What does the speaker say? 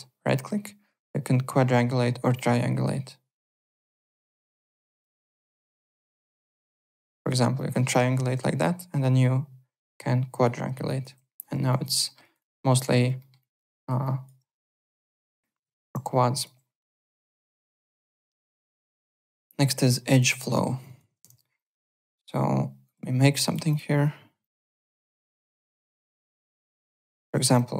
right click, you can quadrangulate or triangulate. For example, you can triangulate like that, and then you can quadrangulate. And now it's mostly quads. Next is edge flow. So we make something here. For example,